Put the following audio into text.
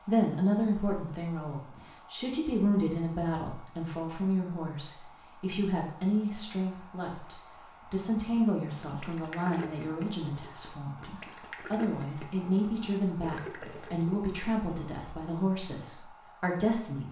Then, another important thing, Raoul. Should you be wounded in a battle and fall from your horse, if you have any strength left, disentangle yourself from the line that your regiment has formed. Otherwise, it may be driven back, and you will be trampled to death by the horses. Our destinies